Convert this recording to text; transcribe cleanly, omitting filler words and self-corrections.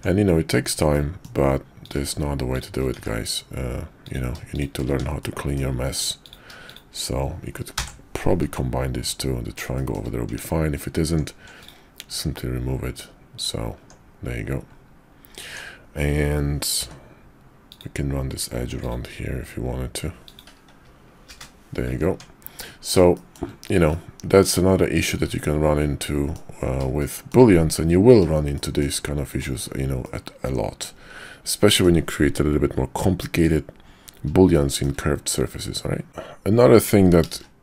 And you know, it takes time, but there's no other way to do it, guys. You know, you need to learn how to clean your mess. So you could probably combine this too. The triangle over there will be fine. If it isn't, simply remove it. So there you go. And we can run this edge around here if you wanted to. There you go. So, you know, that's another issue that you can run into with booleans, and you will run into these kind of issues, you know, a lot, especially when you create a little bit more complicated booleans in curved surfaces. All right. Another thing that